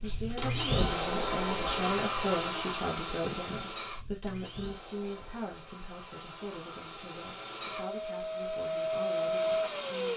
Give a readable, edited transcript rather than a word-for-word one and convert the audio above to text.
As soon as she opened it, and with a shout of horror she tried to throw it down, but found that some mysterious power compelled her to hold it against her will. She saw the castle before her all right away.